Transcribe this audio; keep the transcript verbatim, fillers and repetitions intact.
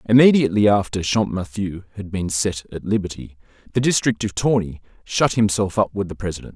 Immediately after Champmathieu had been set at liberty, the district of Tournai shut himself up with the president.